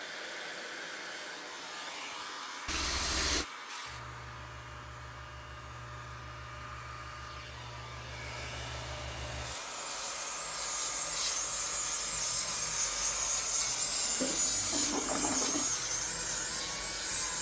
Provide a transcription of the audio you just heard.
(no speech)